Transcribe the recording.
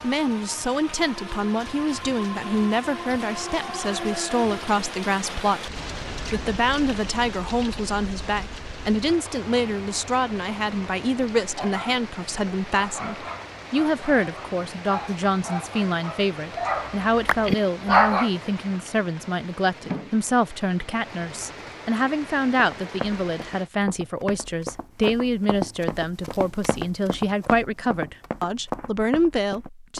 The man was so intent upon what he was doing that he never heard our steps as we stole across the grass plot. With the bound of a tiger, Holmes was on his back, and an instant later Lestrade and I had him by either wrist and the handcuffs had been fastened. You have heard, of course, of Dr. Johnson's feline favorite, and how it fell ill, and how he, thinking the servants might neglect it, himself turned cat-nurse, and having found out that the invalid had a fancy for oysters, daily administered them to poor Pussy until she had quite recovered. Lodge, Laburnum Vale,